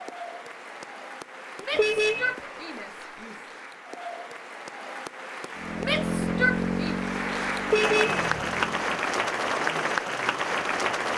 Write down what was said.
Mr. Venus. Mr. Venus.